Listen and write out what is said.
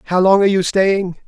How long are you staying?